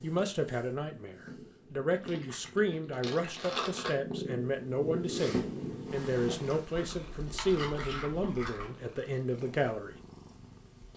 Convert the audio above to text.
You must have had a nightmare. Directly you screamed, I rushed up the steps and met no one to save me, and there is no place of concealment in the lumber room at the end of the gallery.